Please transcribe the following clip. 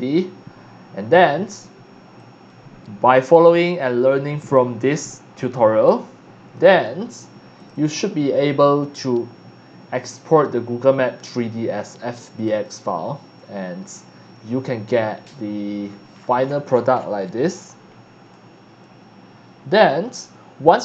And then, by following and learning from this tutorial, then you should be able to export the Google Map 3D as FBX file, and you can get the final product like this. Then once